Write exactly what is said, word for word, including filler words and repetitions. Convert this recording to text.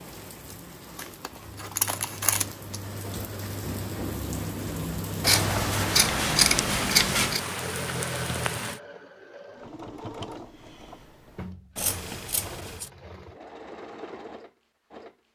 (no speech)